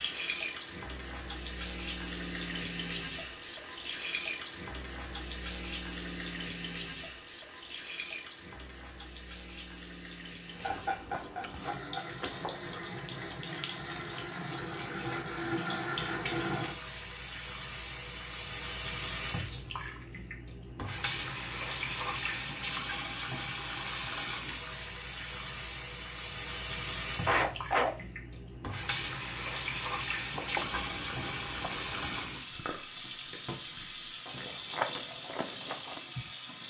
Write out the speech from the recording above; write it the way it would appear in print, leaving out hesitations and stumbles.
(no speech)